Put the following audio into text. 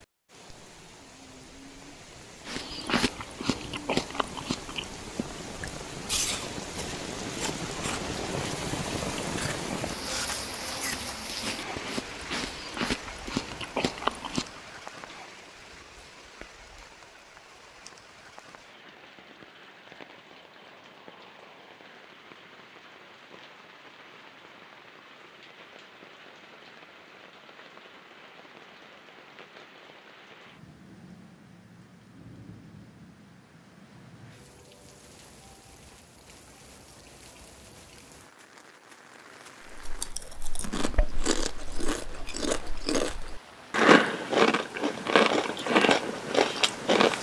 (no speech)